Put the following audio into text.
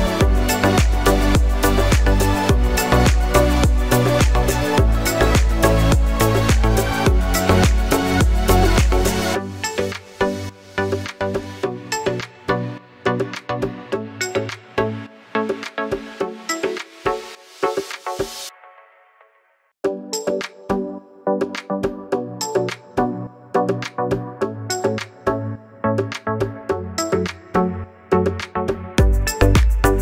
(no speech)